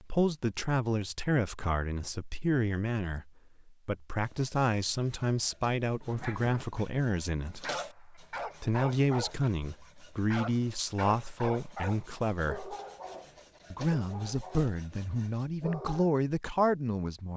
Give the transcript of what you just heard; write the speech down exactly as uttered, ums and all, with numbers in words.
posed the traveler's tariff card in a superior manner, but practiced eyes sometimes spied out orthographical errors in it. Thénardier was cunning, greedy, slothful, and clever. Ground was a bird than whom not even Glory the Cardinal was more